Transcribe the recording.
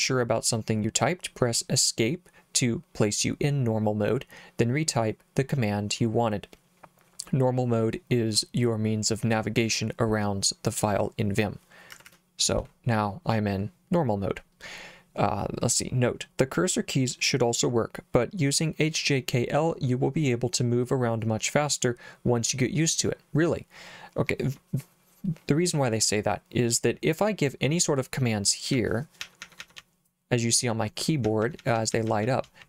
sure about something you typed, press Escape to place you in normal mode, then retype the command you wanted. Normal mode is your means of navigation around the file in Vim. So now I'm in normal mode. Let's see, note, the cursor keys should also work, but using HJKL, you will be able to move around much faster once you get used to it. Really? Okay, the reason why they say that is that if I give any sort of commands here, as you see on my keyboard as they light up,